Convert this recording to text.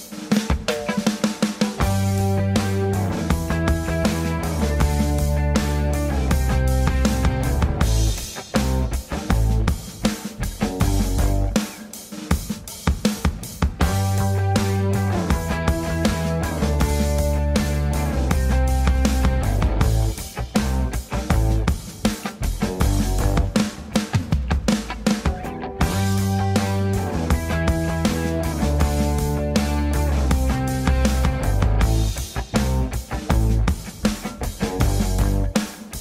(no speech)